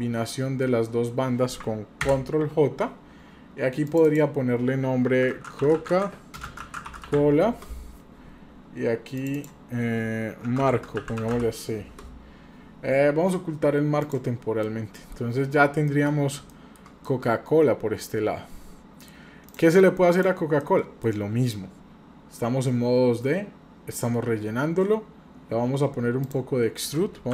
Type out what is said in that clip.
combinación de las dos bandas con Control J. Y aquí podría ponerle nombre Coca-Cola. Y aquí marco, pongámosle así. Vamos a ocultar el marco temporalmente. Entonces ya tendríamos Coca-Cola por este lado. ¿Qué se le puede hacer a Coca-Cola? Pues lo mismo. Estamos en modo 2D. Estamos rellenándolo. Le vamos a poner un poco de extrude.